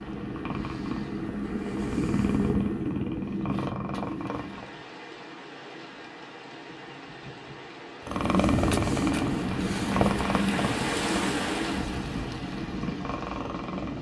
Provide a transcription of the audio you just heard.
(no speech)